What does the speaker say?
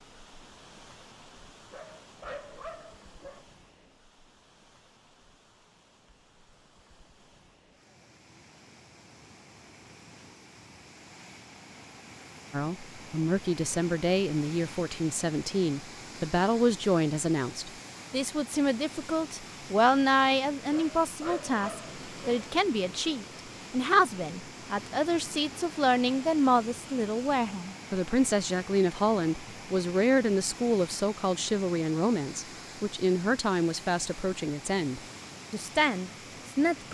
A murky December day in the year 1417, the battle was joined as announced. This would seem a difficult, well-nigh an impossible task, but it can be achieved, and has been, at other seats of learning than modest little Wareham. For the Princess Jacqueline of Holland was reared in the school of so-called chivalry and romance, which in her time was fast approaching its end. To stand,